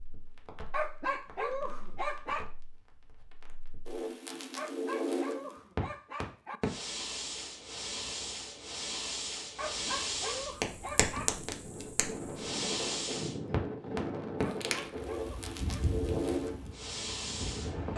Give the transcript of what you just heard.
(no speech)